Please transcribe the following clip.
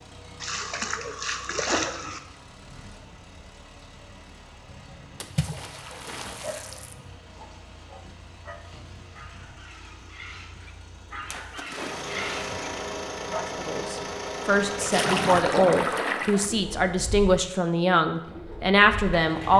First set before the old, whose seats are distinguished from the young, and after them all